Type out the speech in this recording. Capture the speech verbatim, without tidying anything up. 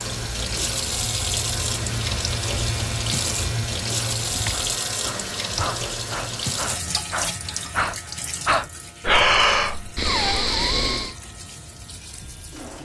(no speech)